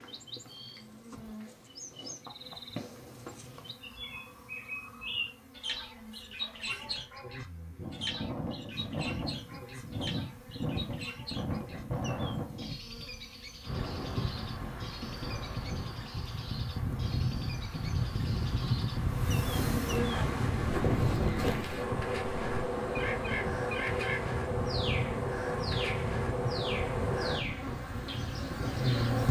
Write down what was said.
(no speech)